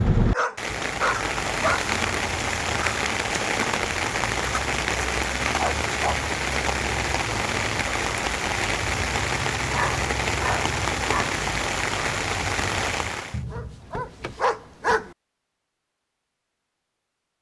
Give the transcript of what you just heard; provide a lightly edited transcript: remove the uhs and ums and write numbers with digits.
(no speech)